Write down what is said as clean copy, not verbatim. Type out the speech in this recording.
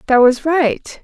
That was right.